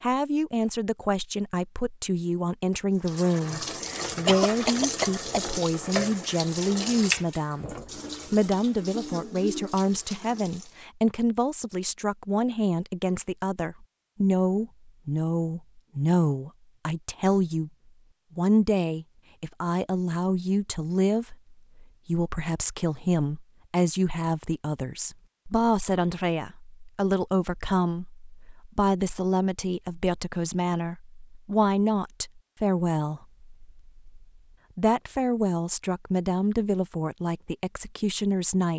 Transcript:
Have you answered the question I put to you on entering the room? Where do you keep the poison you generally use, madame?" Madame de Villefort raised her arms to heaven, and convulsively struck one hand against the other. "No, no, no, I tell you. One day, if I allow you to live, you will perhaps kill him, as you have the others." "Bah," said Andrea, a little overcome by the solemnity of Bertucceau's manner. "Why not? Farewell." That farewell struck Madame de Villefort like the executioner's knife.